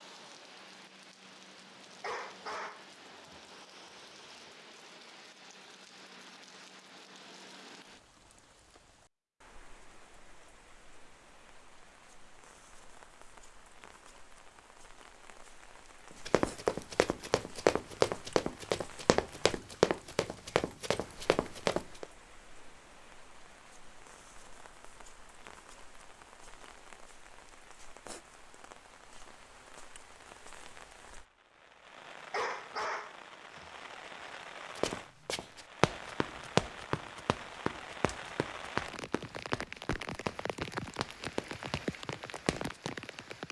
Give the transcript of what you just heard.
(no speech)